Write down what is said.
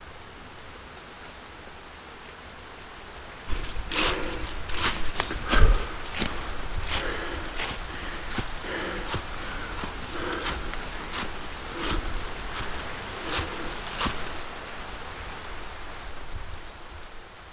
(no speech)